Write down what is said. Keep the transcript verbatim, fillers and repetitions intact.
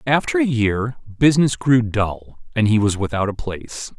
After a year, business grew dull, and he was without a place.